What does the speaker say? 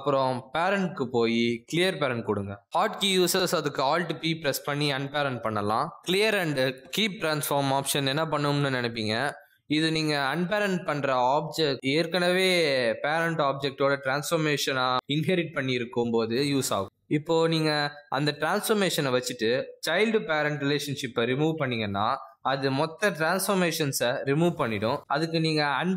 அப்புறம் பேரண்ட்க்கு போய் clear parent கொடுங்க. ஹாட் கீ யூசர்ஸ் அதுக்கு ஆல்ட் பி ப்ரெஸ் பண்ணி அன்பேரண்ட் பண்ணலாம். Clear and keep transform option என்ன பண்ணும்னு நினைப்பீங்க. இது நீங்கள் அன்பேரண்ட் பண்ணுற ஆப்ஜெக்ட் ஏற்கனவே பேரண்ட் ஆப்ஜெக்டோட டிரான்ஸ்ஃபர்மேஷனாக இன்ஹெரிட் பண்ணி இருக்கும் போது யூஸ் ஆகும். இப்போது நீங்கள் அந்த டிரான்ஸ்ஃபர்மேஷனை வச்சுட்டு சைல்டு பேரண்ட் ரிலேஷன்ஷிப்பை ரிமூவ் பண்ணிங்கன்னா அது மொத்த டிரான்ஸ்ஃபர்மேஷன்ஸை ரிமூவ் பண்ணிடும். அதுக்கு நீங்கள்